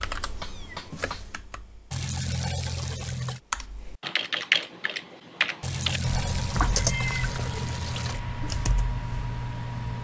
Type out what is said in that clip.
(no speech)